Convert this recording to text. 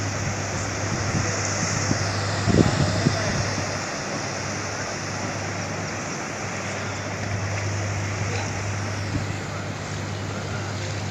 (no speech)